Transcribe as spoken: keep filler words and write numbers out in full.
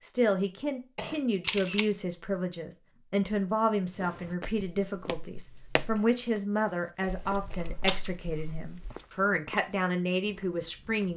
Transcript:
Still he continued to abuse his privileges, and to involve himself in repeated difficulties, from which his mother as often extricated him. And cut down a native who was springing